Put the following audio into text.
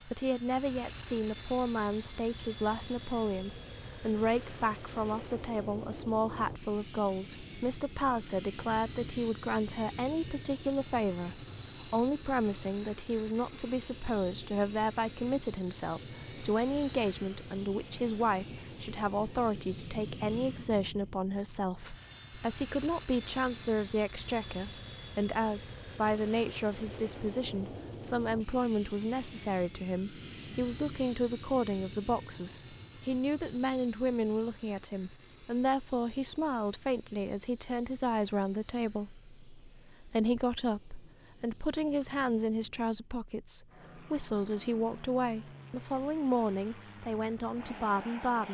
but he had never yet seen the poor man stake his last napoleon, and rake back from off the table a small hatful of gold. Mr. Palliser declared that he would grant her any particular favour, only premising that he was not to be supposed to have thereby committed himself to any engagement under which his wife should have authority to take any exertion upon herself. As he could not be Chancellor of the Exchequer, and as, by the nature of his disposition, some employment was necessary to him, he was looking to the cording of the boxes. He knew that men and women were looking at him, and therefore he smiled faintly as he turned his eyes round the table. Then he got up, and putting his hands in his trouser pockets, whistled as he walked away. The following morning they went on to Baden-Baden.